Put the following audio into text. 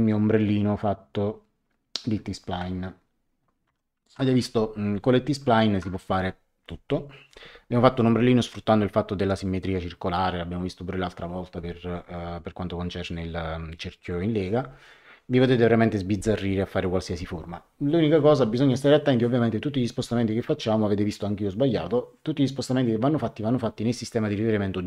il mio ombrellino fatto di T-spline. Avete visto, con le T-spline si può fare tutto. Abbiamo fatto un ombrellino sfruttando il fatto della simmetria circolare, l'abbiamo visto pure l'altra volta per quanto concerne il cerchio in lega. Vi potete veramente sbizzarrire a fare qualsiasi forma. L'unica cosa, bisogna stare attenti, ovviamente tutti gli spostamenti che facciamo, avete visto anche io ho sbagliato, tutti gli spostamenti che vanno fatti nel sistema di riferimento